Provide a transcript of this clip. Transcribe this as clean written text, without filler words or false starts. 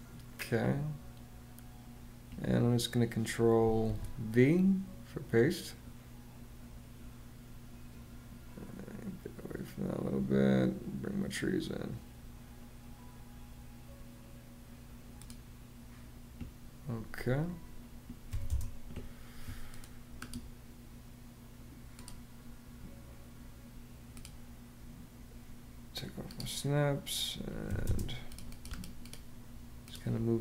Okay. And I'm just going to Control V for paste. Get away from that a little bit. Bring my trees in. Okay. Take off my snaps and just kind of move